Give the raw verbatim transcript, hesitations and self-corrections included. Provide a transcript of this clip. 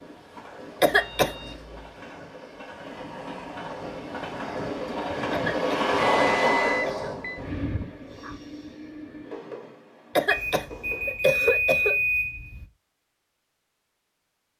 (no speech)